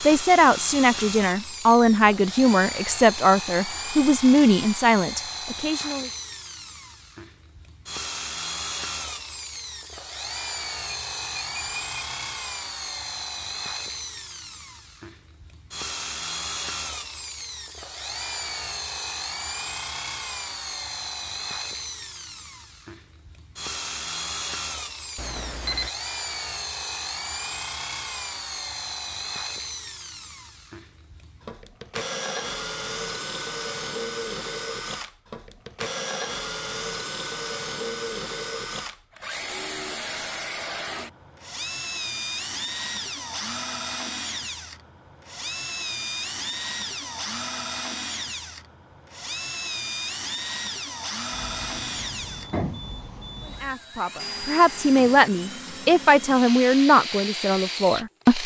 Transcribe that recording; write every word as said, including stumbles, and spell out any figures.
They set out soon after dinner, all in high good humor except Arthur, who was moody and silent, occasionally... Ask Papa. Perhaps he may let me, if I tell him we are not going to sit on the floor.